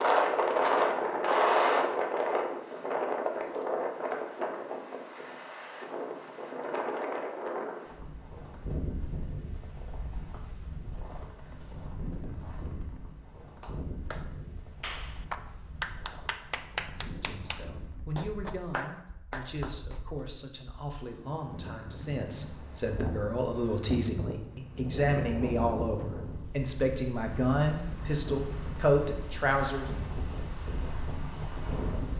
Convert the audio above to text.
So, when you were young, which is, of course, such an awfully long time since, said the girl, a little teasingly, examining me all over, inspecting my gun, pistol, coat, trousers,